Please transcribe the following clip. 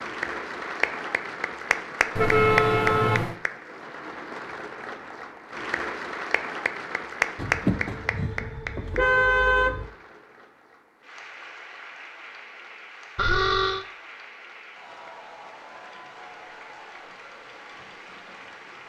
(no speech)